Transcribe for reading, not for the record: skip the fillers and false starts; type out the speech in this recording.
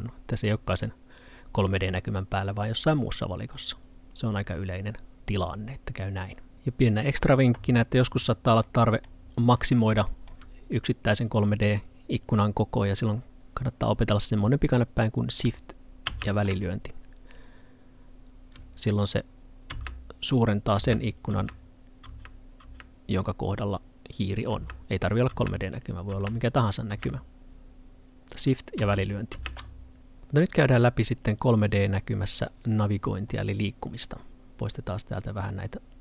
että se ei olekaan sen 3D-näkymän päällä, vaan jossain muussa valikossa. Se on aika yleinen tilanne, että käy näin. Ja pienenä ekstra vinkkinä, että joskus saattaa olla tarve maksimoida yksittäisen 3D-ikkunan koko, ja silloin kannattaa opetella semmoinen pikanäppäin kuin Shift ja välilyönti. Silloin se suurentaa sen ikkunan, jonka kohdalla hiiri on. Ei tarvitse olla 3D-näkymä, voi olla mikä tahansa näkymä. Shift ja välilyönti. Mutta nyt käydään läpi sitten 3D-näkymässä navigointia eli liikkumista. Poistetaan täältä vähän näitä